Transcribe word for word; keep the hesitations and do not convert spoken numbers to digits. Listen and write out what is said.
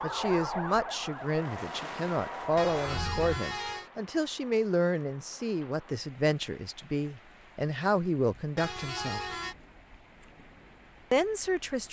but she is much chagrined that she cannot follow and escort him, until she may learn and see what this adventure is to be, and how he will conduct himself. Then Sir Tristram